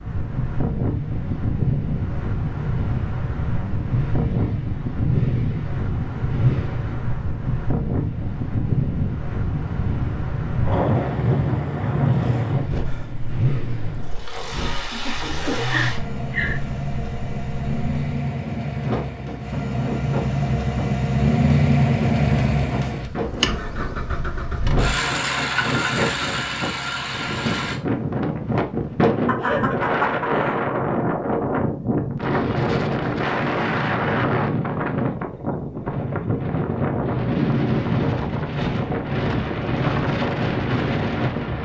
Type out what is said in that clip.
(no speech)